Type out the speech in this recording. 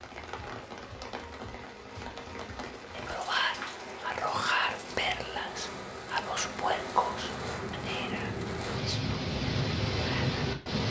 de probar arrojar perlas a los vuelcos. Era